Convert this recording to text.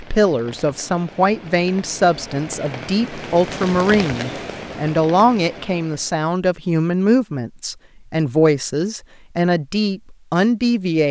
pillars of some white-veined substance of deep ultramarine, and along it came the sound of human movements and voices, and a deep, undeviating